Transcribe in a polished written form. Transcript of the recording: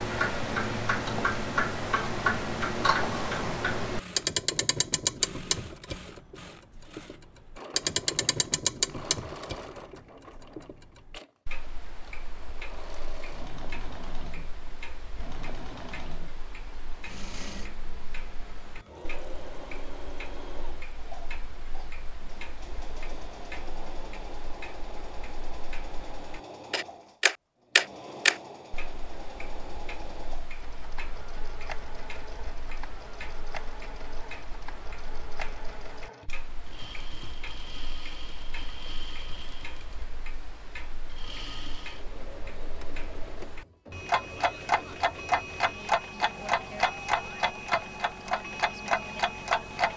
(no speech)